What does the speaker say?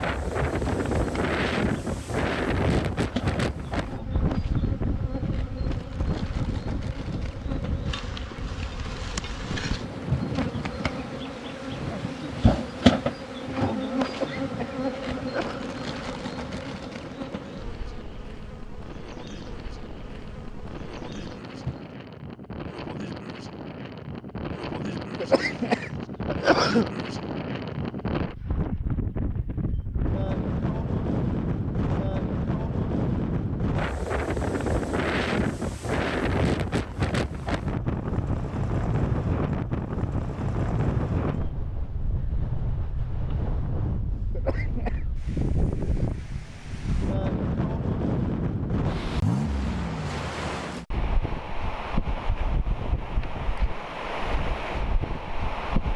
(no speech)